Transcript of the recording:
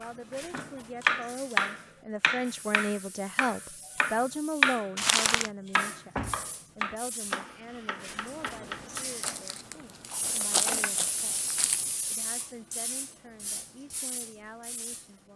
While the British were yet far away and the French weren't able to help, Belgium alone held the enemy in check, and Belgium was animated more by the spirit of their king than by any other cause. It has been said in turn that each one of the Allied nations